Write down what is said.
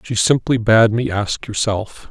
She simply bade me ask yourself.